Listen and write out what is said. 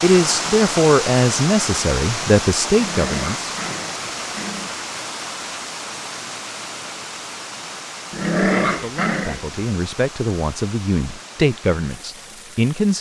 It is therefore as necessary that the state governments the law faculty in respect to the wants of the Union. State governments, in